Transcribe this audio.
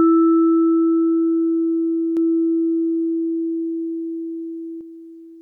(no speech)